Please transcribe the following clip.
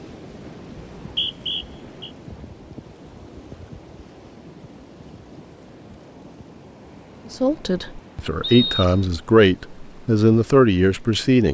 Assaulted. Or 8 times as great as in the 30 years preceding.